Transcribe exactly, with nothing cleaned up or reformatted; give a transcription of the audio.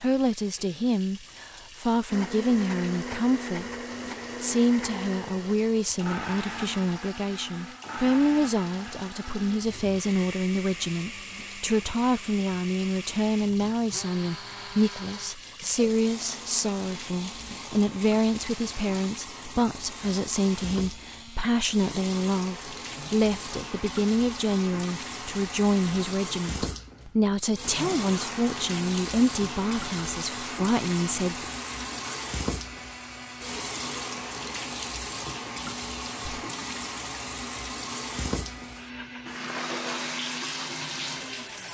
Her letters to him, far from giving her any comfort, seemed to her a wearisome and artificial obligation. Firmly resolved, after putting his affairs in order in the regiment, to retire from the army and return and marry Sónya, Nicholas, serious, sorrowful, and at variance with his parents, but, as it seemed to him, passionately in love, left at the beginning of January to rejoin his regiment. Now to tell one's fortune in the empty bathhouse is frightening, said